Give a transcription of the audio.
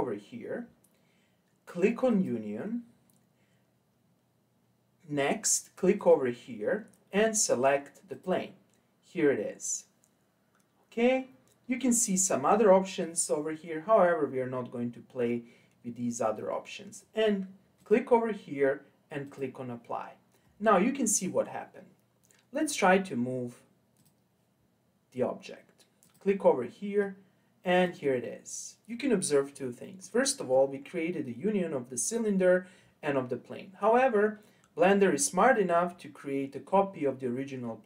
over here, click on Union, next click over here and select the plane. Here it is. Okay, you can see some other options over here, however we are not going to play with these other options. And click over here and click on Apply. Now you can see what happened. Let's try to move the object. Click over here and here it is. You can observe two things. First of all, we created a union of the cylinder and of the plane. However, Blender is smart enough to create a copy of the original